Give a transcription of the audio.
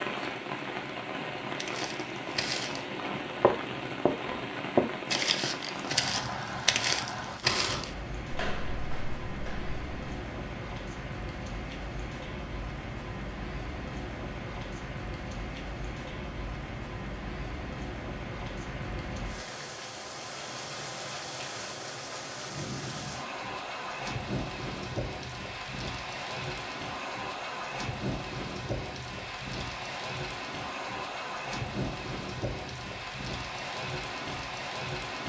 (no speech)